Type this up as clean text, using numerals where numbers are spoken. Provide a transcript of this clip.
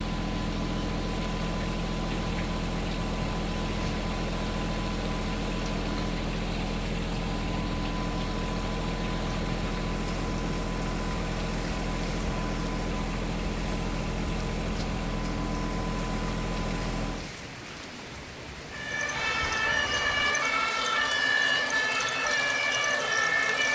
(no speech)